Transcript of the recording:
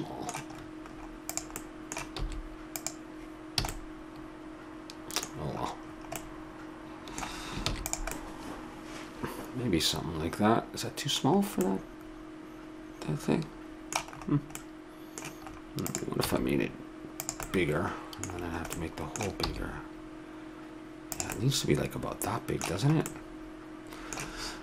Oh well. Maybe something like that. Is that too small for that thing? What if I made it bigger? And then I have to make the hole bigger. Yeah, it needs to be like about that big, doesn't it?